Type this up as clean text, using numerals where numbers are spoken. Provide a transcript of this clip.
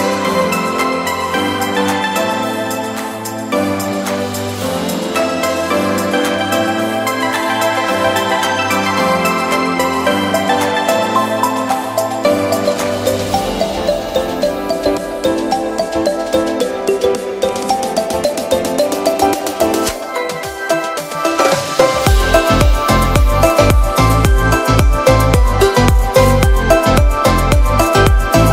(no speech)